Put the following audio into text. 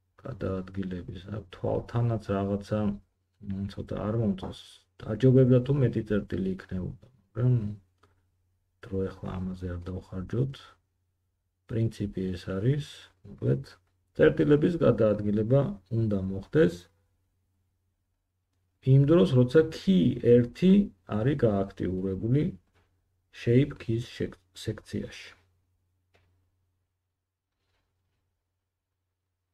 გადაადგილების. თვალთანაც რაღაცა ცოტა არ მომწონს. დაჯობებდა თუ მეტი წერტილი იქნებოდა, მაგრამ დრო ახლა ამაზე არ დავხარჯოთ. პრინციპი ეს არის, მოკლედ, წერტილების გადაადგილება უნდა მოხდეს იმ დროს, როცა key 1 არის გააქტიურებული shape keys სექციაში.